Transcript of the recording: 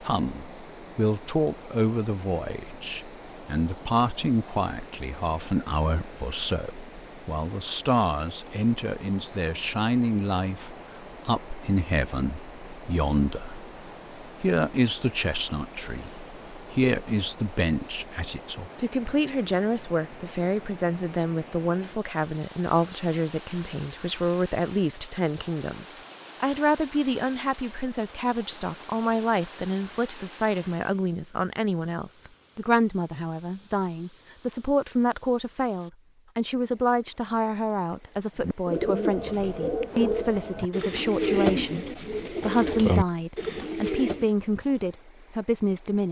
Come, we'll talk over the voyage, and the parting quietly 1/2 hour or so, while the stars enter into their shining life up in heaven yonder. Here is the chestnut tree, here is the bench at its top. To complete her generous work, the fairy presented them with the wonderful cabinet and all the treasures it contained, which were worth at least 10 kingdoms. I had rather be the unhappy Princess Cabbage Stalk all my life than inflict the sight of my ugliness on anyone else. The grandmother, however, dying, the support from that quarter failed, and she was obliged to hire her out as a footboy to a French lady. Reed's felicity was of short duration. The husband died, and peace being concluded, her business diminished.